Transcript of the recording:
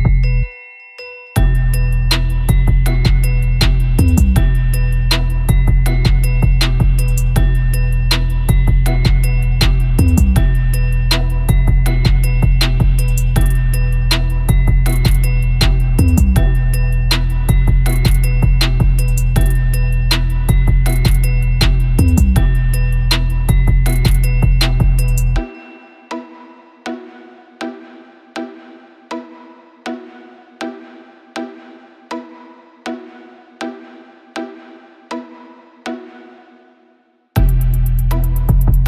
(no speech)